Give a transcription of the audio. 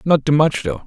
Not too much though.